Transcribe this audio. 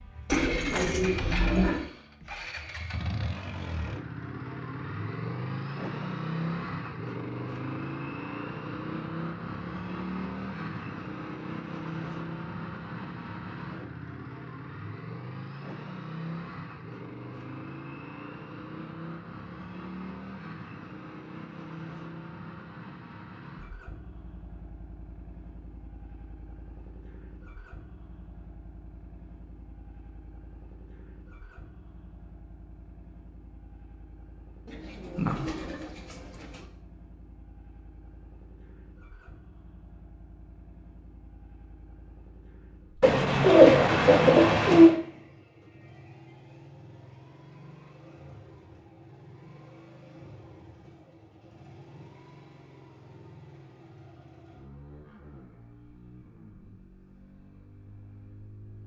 (no speech)